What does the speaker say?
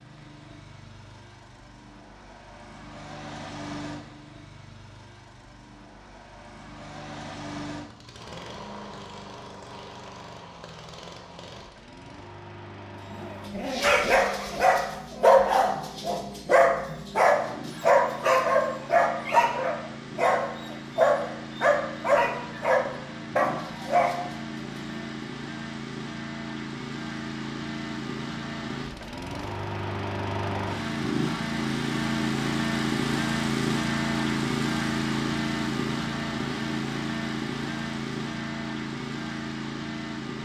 (no speech)